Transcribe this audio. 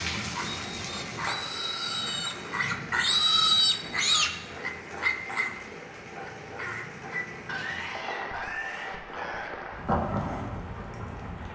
(no speech)